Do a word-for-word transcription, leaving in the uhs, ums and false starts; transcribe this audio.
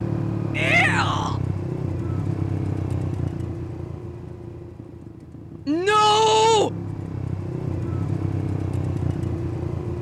No!